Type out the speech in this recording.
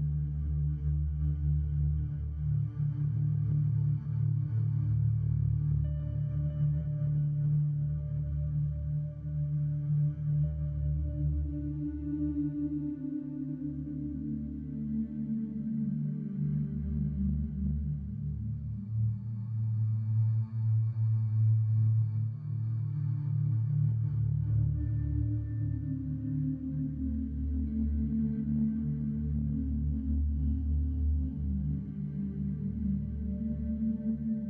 (no speech)